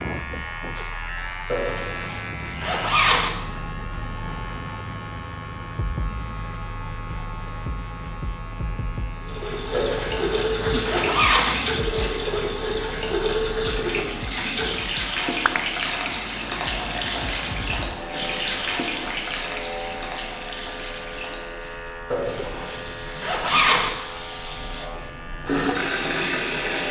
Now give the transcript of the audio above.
(no speech)